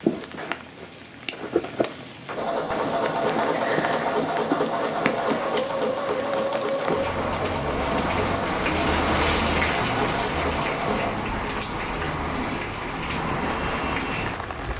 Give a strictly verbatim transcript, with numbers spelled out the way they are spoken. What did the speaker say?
(no speech)